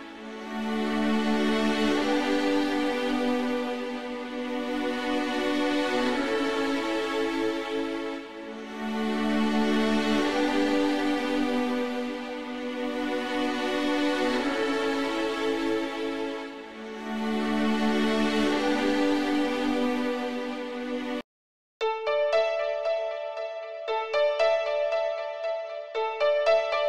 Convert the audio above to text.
(no speech)